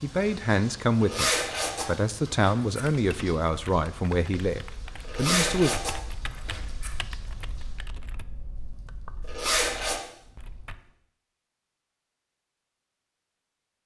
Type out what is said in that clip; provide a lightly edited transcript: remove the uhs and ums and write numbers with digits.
He bade Hans come with him, but as the town was only a few hours' ride from where he lived, the minister was...